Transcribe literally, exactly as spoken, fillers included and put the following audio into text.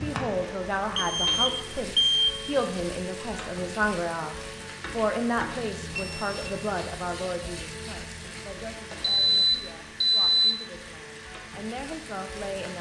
Behold, how Galahad the house prince healed him in the quest of his Sangreal, for in that place was part of the blood of our Lord Jesus Christ, that Joseph of Arimathea brought into this land, and there himself lay in the